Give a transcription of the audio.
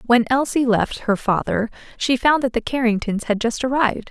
When Elsie left her father, she found that the Carringtons had just arrived.